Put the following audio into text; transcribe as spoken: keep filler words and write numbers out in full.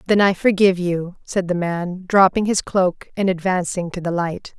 "Then I forgive you," said the man, dropping his cloak and advancing to the light.